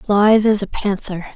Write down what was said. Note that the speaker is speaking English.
Lithe as a panther.